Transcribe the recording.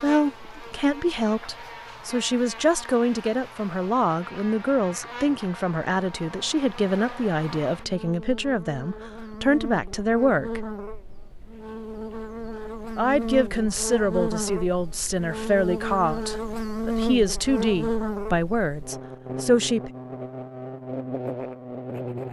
Well, can't be helped. So she was just going to get up from her log when the girls, thinking from her attitude that she had given up the idea of taking a picture of them, turned back to their work. I'd give considerable to see the old sinner fairly caught, but he is too deep by words, so she